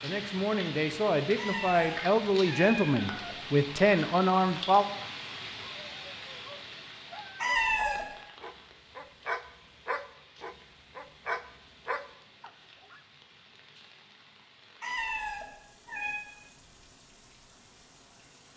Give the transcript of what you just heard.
The next morning, they saw a dignified elderly gentleman with 10 unarmed followers.